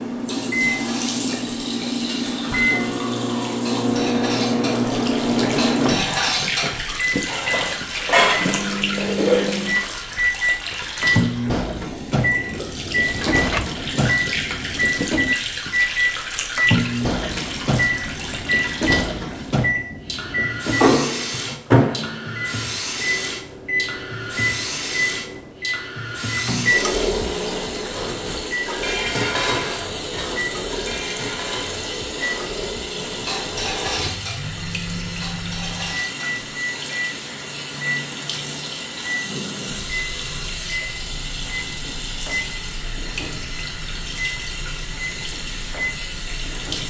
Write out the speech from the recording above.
(no speech)